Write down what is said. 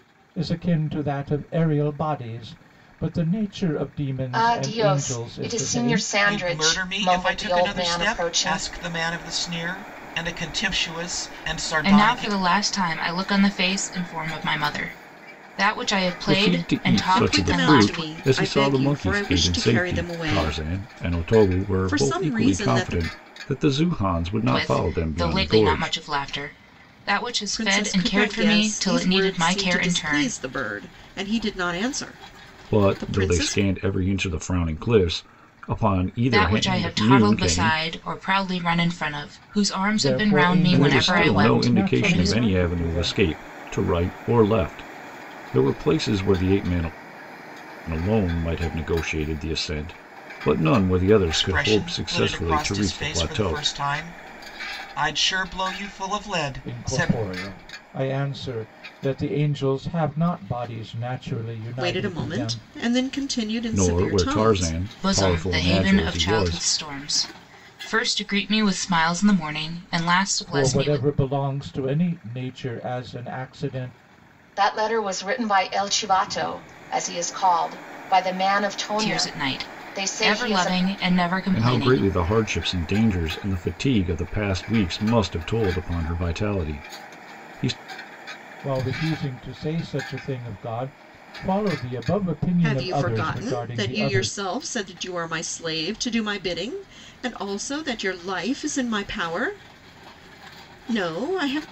is akin to that of aerial bodies, but the nature of demons and angels is it is Senior Sandridge. You'd murder me if I took another step? Asked the man of the sneer, and a contemptuous and sardonic. And now for the last time I look on the face and form of my mother. That which I have played and talked with and laughed. As he saw the monkeys gain in safety, Tarzan and Otobu were both equally confident that the Zuhans would not follow them beyond the gorge. Though lately not much of laughter. That which has fed and cared for me till it needed my care in turn. The bird, and he did not answer. But though they scanned every inch of the frowning cliffs, upon either hand, that which I have toddled beside or proudly run in front of, whose arms have been round me whenever I went. No indication of any avenue of escape, to right or left. There were places where the ape-man alone might have negotiated the ascent, but none where the others could hope successfully to reach the plateau. I'd sure blow you full of lead. Incorporeal. I answer that the angels have not bodies naturally united. Waited a moment, and then continued in severe tones. Nor were Tarzan, powerful and natural as he was, storms. First to greet me with smiles in the morning, and last to bless me with whatever belongs to any nature as an accident. That letter was written by El Chivato, as he is called, by the man of Tonia. Tears at night. They say ever loving and never complaining. And how greatly the hardships and dangers and the fatigue of the past weeks must have told upon her vitality. While refusing to say such a thing of God, follow the above opinion of others regarding the other. Have you forgotten that you yourself said that you are my slave to do my bidding, and also that your life is in my power? No, I have